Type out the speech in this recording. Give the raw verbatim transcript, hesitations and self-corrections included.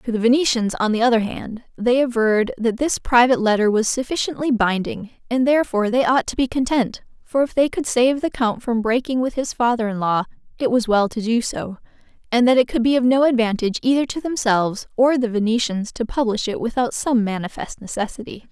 For the Venetians, on the other hand, they averred that this private letter was sufficiently binding, and therefore they ought to be content, for if they could save the Count from breaking with his father-in-law, it was well to do so, and that it could be of no advantage either to themselves or the Venetians to publish it without some manifest necessity.